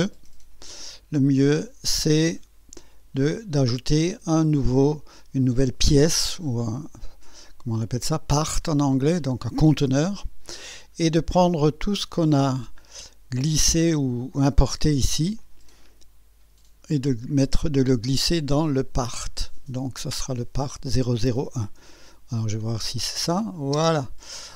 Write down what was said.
le mieux c'est d'ajouter une nouvelle pièce, ou comment on appelle ça, part en anglais, donc un conteneur, et de prendre tout ce qu'on a glissé ou importé ici et de le glisser dans le part. Donc ça sera le part 001. Alors je vais voir si c'est ça. Voilà.